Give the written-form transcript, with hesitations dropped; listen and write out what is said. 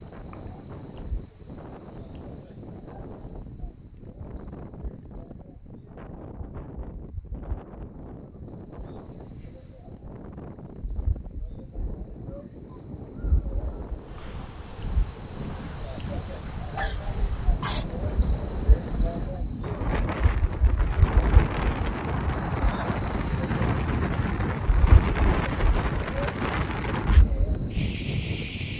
(no speech)